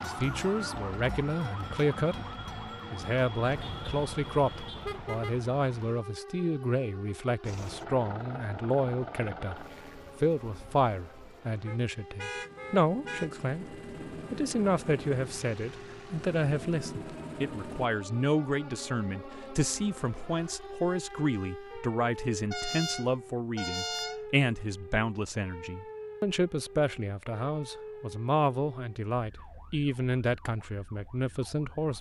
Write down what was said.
His features were regular and clear-cut, his hair black and closely cropped, while his eyes were of a steel grey, reflecting a strong and loyal character, filled with fire and initiative. "No," she exclaimed. "It is enough that you have said it, and that I have listened." It requires no great discernment to see from whence Horace Greeley derived his intense love for reading and his boundless energy. Friendship, especially after hours, was a marvel and delight, even in that country of magnificent horse